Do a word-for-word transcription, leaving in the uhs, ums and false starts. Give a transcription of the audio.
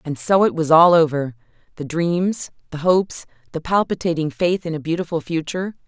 And so it was all over. The dreams, the hopes, the palpitating faith in a beautiful future,